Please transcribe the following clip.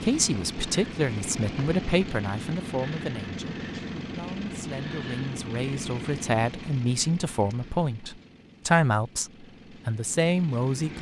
Casey was particularly smitten with a paper knife in the form of an angel, with long, slender wings raised over its head and meeting to form a point, time-alps, and the same rosy